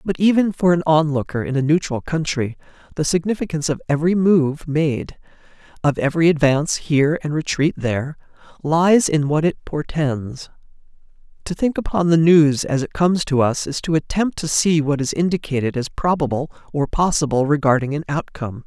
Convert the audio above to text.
But even for an onlooker in a neutral country, the significance of every move made, of every advance here and retreat there, lies in what it portends. To think upon the news as it comes to us is to attempt to see what is indicated as probable or possible regarding an outcome.